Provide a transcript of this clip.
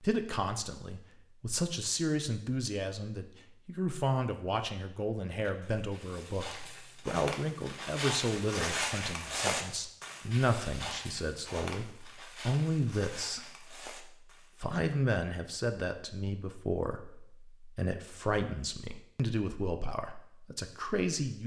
Did it constantly, with such a serious enthusiasm that he grew fond of watching her golden hair bent over a book, brow wrinkled ever so little at hunting sentence. "Nothing," she said slowly. "Only this. 5 men have said that to me before, and it frightens me." To do with willpower. That's a crazy